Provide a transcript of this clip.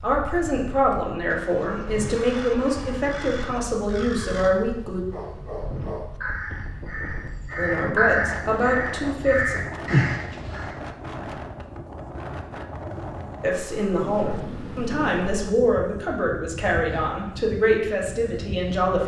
Our present problem, therefore, is to make the most effective possible use of our wheat gluten in our breads, about 2/5 in the home. In time, this war of the cupboard was carried on, to the great festivity and jollity